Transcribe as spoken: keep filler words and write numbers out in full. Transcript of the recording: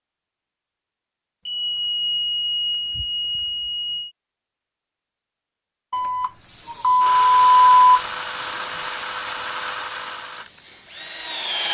(no speech)